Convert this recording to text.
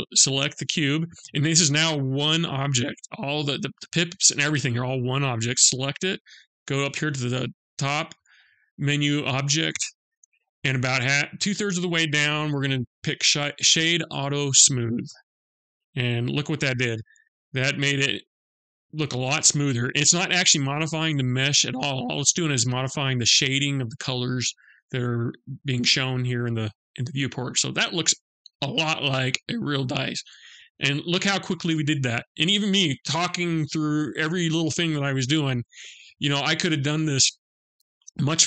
select the cube, and this is now one object. All the pips and everything are all one object. Select it, go up here to the top menu object, and about 2/3 of the way down, we're going to pick Shade Auto Smooth. And look what that did. That made it look a lot smoother. It's not actually modifying the mesh at all. All it's doing is modifying the shading of the colors that are being shown here in the viewport. So that looks a lot like a real dice. And look how quickly we did that. And even me talking through every little thing that I was doing, you know, I could have done this much